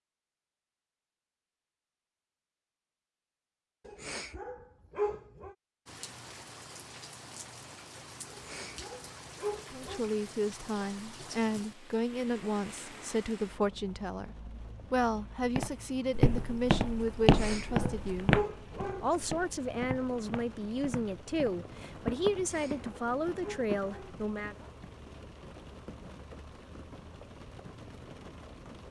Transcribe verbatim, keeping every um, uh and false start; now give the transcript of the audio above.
Punctually to his time, and, going in at once, said to the fortune teller, "Well, have you succeeded in the commission with which I entrusted you?" All sorts of animals might be using it too, but he decided to follow the trail no matter.